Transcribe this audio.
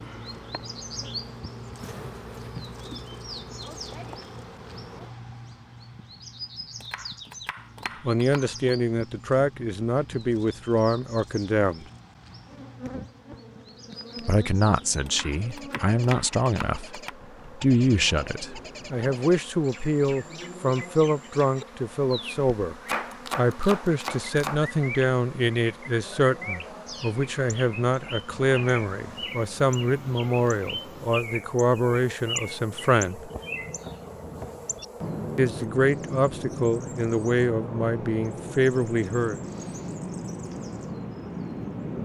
on the understanding that the track is not to be withdrawn or condemned. But I cannot, said she. I am not strong enough. Do you shut it. I have wished to appeal from Philip drunk to Philip sober. I purpose to set nothing down in it as certain, of which I have not a clear memory, or some written memorial, or the corroboration of some friend. It is the great obstacle in the way of my being favorably heard.